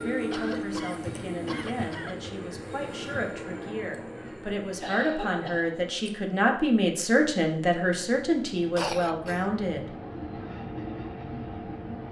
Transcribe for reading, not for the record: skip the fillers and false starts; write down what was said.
Mary told herself again and again that she was quite sure of Tregear, but it was hard upon her that she could not be made certain that her certainty was well grounded.